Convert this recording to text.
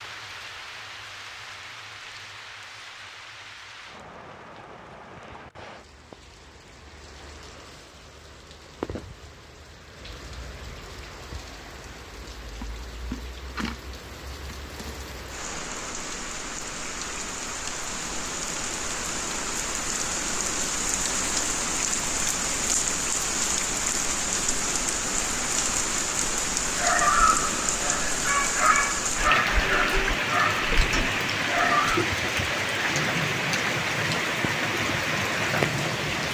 (no speech)